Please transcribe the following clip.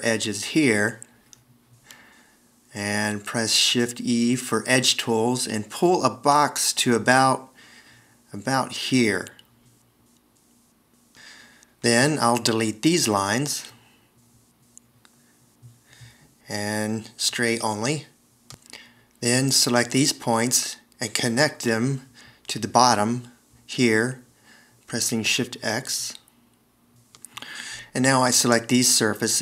edges here, and press Shift E for edge tools and pull a box to about here. Then I'll delete these lines and stray only. Then select these points and connect them to the bottom here, pressing Shift X. And now I select these surfaces